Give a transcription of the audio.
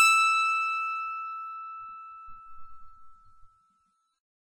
(no speech)